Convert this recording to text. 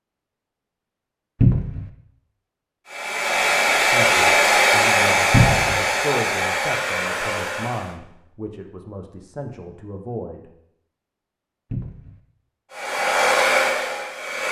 discouraging effect on the public mind, which it was most essential to avoid.